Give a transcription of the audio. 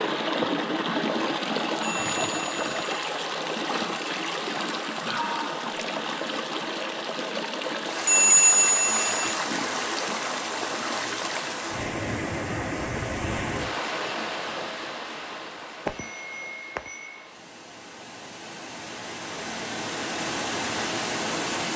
(no speech)